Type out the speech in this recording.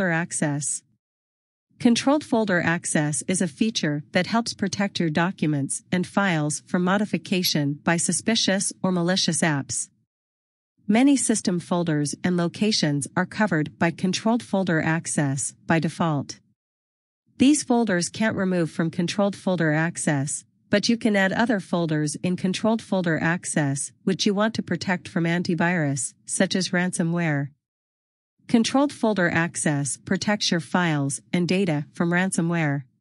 Access. Controlled folder access is a feature that helps protect your documents and files from modification by suspicious or malicious apps. Many system folders and locations are covered by controlled folder access by default. These folders can't remove from controlled folder access, but you can add other folders in controlled folder access which you want to protect from antivirus, such as ransomware. Controlled folder access protects your files and data from ransomware.